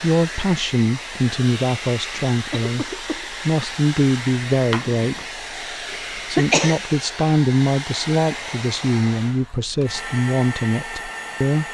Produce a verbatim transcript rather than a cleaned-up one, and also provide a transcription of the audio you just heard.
Your passion, continued Athos tranquilly, must indeed be very great, since notwithstanding my dislike to this union, you persist in wanting it.